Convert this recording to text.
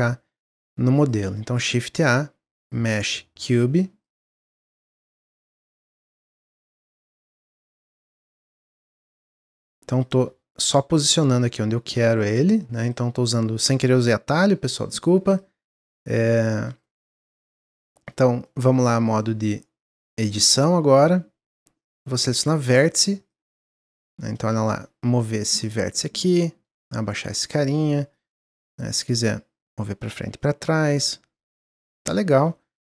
clicar no modelo. Então, Shift A, Mesh Cube. Então, estou só posicionando aqui onde eu quero ele, né? Então, estou usando, sem querer usei atalho, pessoal, desculpa. Então, vamos lá, modo de edição agora. Vou selecionar vértice. Então, olha lá, mover esse vértice aqui, abaixar esse carinha. Se quiser mover para frente e para trás. Tá legal.